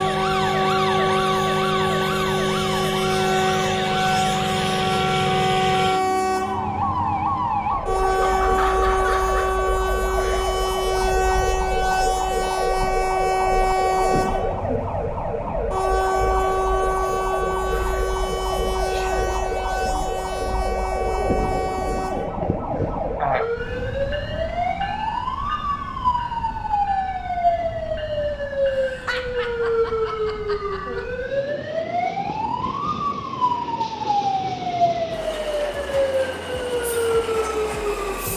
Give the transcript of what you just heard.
(no speech)